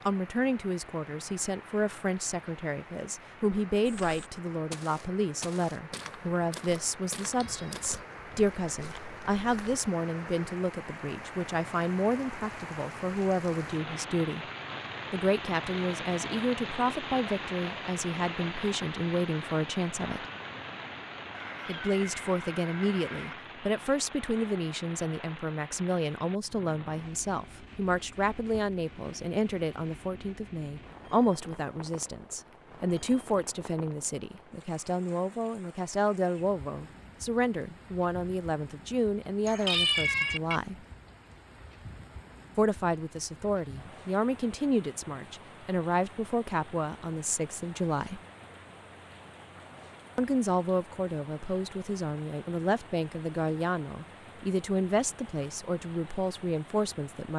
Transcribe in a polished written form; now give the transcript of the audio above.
On returning to his quarters, he sent for a French secretary of his, whom he bade write to the Lord of La Palisse a letter, whereof this was the substance. Dear cousin, I have this morning been to look at the breach, which I find more than practicable for whoever would do his duty. The great captain was as eager to profit by victory as he had been patient in waiting for a chance of it. It blazed forth again immediately, but at first between the Venetians and the Emperor Maximilian almost alone by himself. He marched rapidly on Naples and entered it on the 14th of May, almost without resistance. And the two forts defending the city, the Castel Nuovo and the Castel del Uovo, surrendered, one on the 11th of June and the other on the 1st of July. Fortified with this authority, the army continued its march and arrived before Capua on the 6th of July. Don Gonzalvo of Cordova posed with his army on the left bank of the Garigliano, either to invest the place or to repulse reinforcements that might